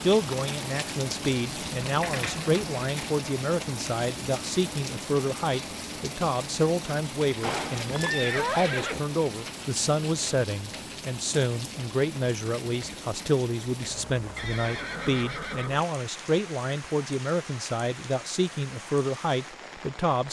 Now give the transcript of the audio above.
Still going at maximum speed, and now on a straight line towards the American side without seeking a further height, the Taube several times wavered, and a moment later almost turned over. The sun was setting, and soon, in great measure at least, hostilities would be suspended for the night. Speed, and now on a straight line towards the American side without seeking a further height, the Taube